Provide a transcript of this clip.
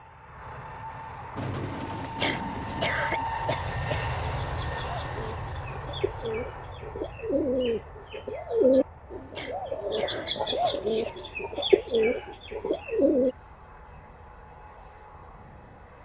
(no speech)